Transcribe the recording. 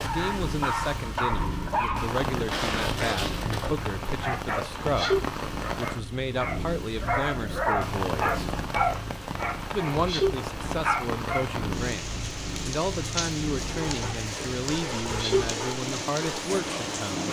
The game was in the second inning, with the regular team at bat, Hooker pitching for the scrub, which was made up partly of grammar school boys. He's been wonderfully successful in coaching the ranch, and all the time you were training him to relieve you in a measure when the hardest work should come.